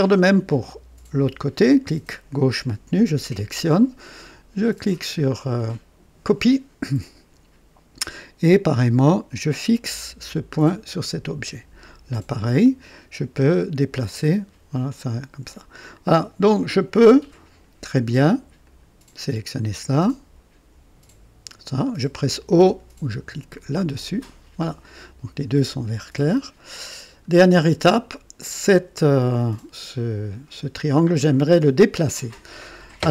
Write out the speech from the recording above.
De même pour l'autre côté, clic gauche maintenu, je sélectionne, je clique sur copie et pareillement je fixe ce point sur cet objet. Là pareil, je peux déplacer, voilà, ça comme ça. Voilà, donc je peux très bien sélectionner ça, je presse O ou je clique là-dessus, voilà, donc les deux sont vert clair. Dernière étape, ce triangle, j'aimerais le déplacer.